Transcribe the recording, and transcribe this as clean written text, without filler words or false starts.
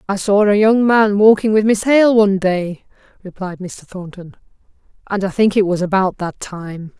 "I saw a young man walking with Miss Hale one day," replied Mr. Thornton, "and I think it was about that time."